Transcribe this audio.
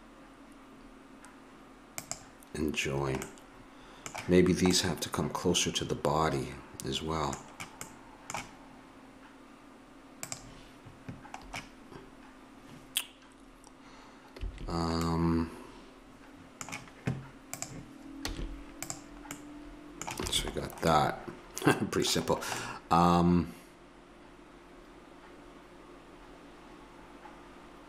and join. Maybe these have to come closer to the body as well. So we got that. Pretty simple.